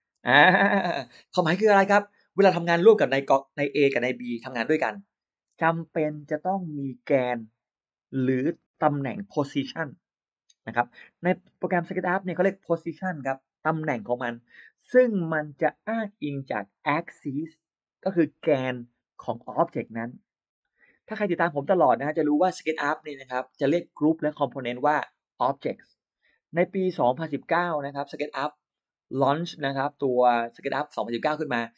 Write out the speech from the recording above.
ความหมายคืออะไรครับเวลาทำงานร่วมกับใน A กับใน B ทำงานด้วยกันจำเป็นจะต้องมีแกนหรือตำแหน่ง position นะครับในโปรแกรม SketchUp เนี่ยเขาเรียก position ครับตำแหน่งของมันซึ่งมันจะอ้างอิงจาก axis ก็คือแกนของ object นั้นถ้าใครติดตามผมตลอดนะฮะจะรู้ว่า SketchUp เนี่ยนะครับจะเรียก group และ component ว่า objects ในปี 2019 นะครับ SketchUp launch นะครับตัว SketchUp 2019 ขึ้นมา